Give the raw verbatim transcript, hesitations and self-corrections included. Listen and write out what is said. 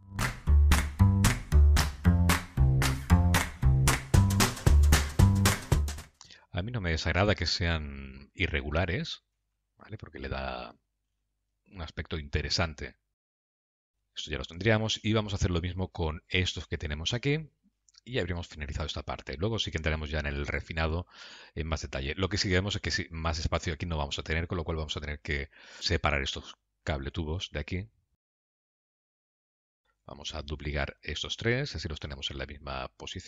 A mí no me desagrada que sean irregulares, ¿vale? Porque le da un aspecto interesante. Esto ya los tendríamos y vamos a hacer lo mismo con estos que tenemos aquí y ya habríamos finalizado esta parte. Luego sí que entraremos ya en el refinado en más detalle. Lo que sí que vemos es que más espacio aquí no vamos a tener, con lo cual vamos a tener que separar estos cabletubos de aquí. Vamos a duplicar estos tres, así los tenemos en la misma posición.